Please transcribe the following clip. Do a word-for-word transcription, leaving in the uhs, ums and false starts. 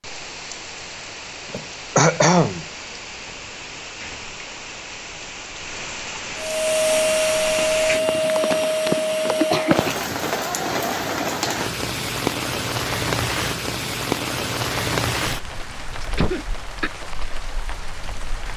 (no speech)